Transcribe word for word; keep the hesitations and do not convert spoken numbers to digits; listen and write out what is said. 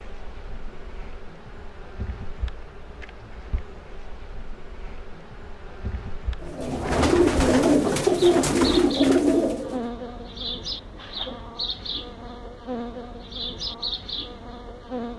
(no speech)